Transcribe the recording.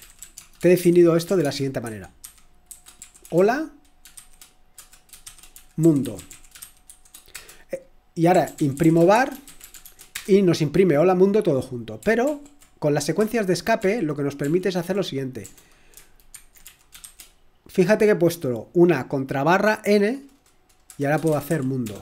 te he definido esto de la siguiente manera. Hola, mundo. Y ahora imprimo var y nos imprime hola mundo todo junto. Pero con las secuencias de escape lo que nos permite es hacer lo siguiente. Fíjate que he puesto una contrabarra n y ahora puedo hacer mundo.